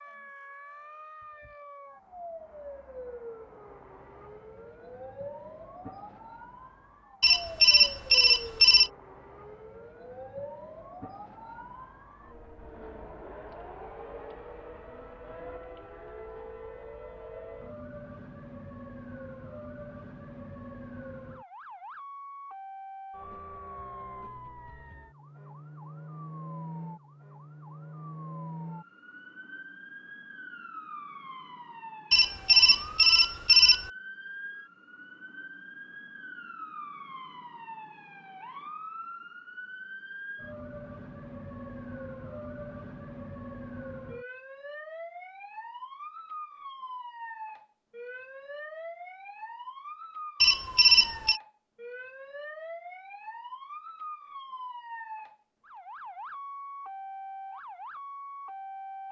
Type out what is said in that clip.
(no speech)